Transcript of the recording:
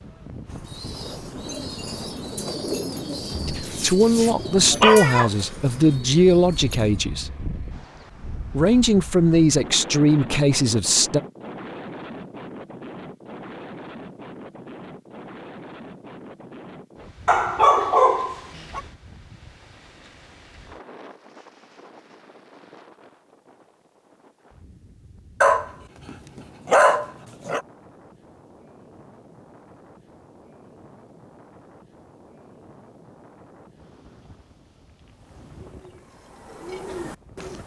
to unlock the storehouses of the geologic ages, ranging from these extreme cases of